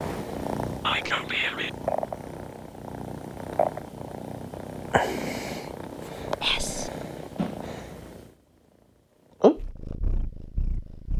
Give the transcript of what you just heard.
I can't hear it. Yes. Oh.